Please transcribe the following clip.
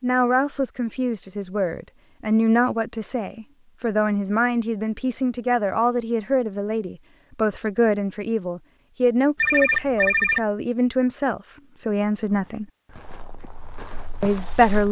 Now Ralph was confused at his word, and knew not what to say, for though in his mind he had been piecing together all that he had heard of the lady, both for good and for evil, he had no clear tale to tell even to himself, so he answered nothing.